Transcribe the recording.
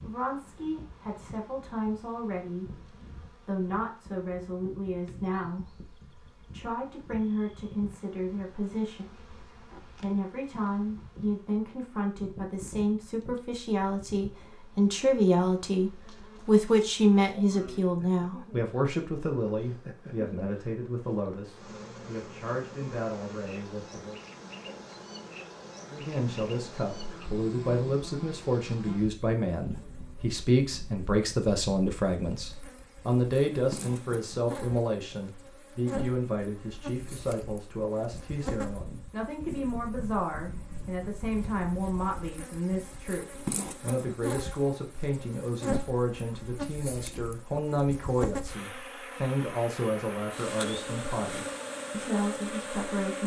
Vronsky had several times already, though not so resolutely as now, tried to bring her to consider their position, and every time he had been confronted by the same superficiality and triviality with which she met his appeal now. We have worshipped with the lily, we have meditated with the lotus, we have charged in battle array with the wolf. Again shall this cup, polluted by the lips of misfortune, be used by man. He speaks and breaks the vessel into fragments. On the day destined for his self-immolation, B.Q. invited his chief disciples to a last tea ceremony. Nothing could be more bizarre, and at the same time more motley than this troupe. One of the greatest schools of painting owes its origin to the tea master Honnami Koyatsu, famed also as a lacquer artist and potter. Details of his preparation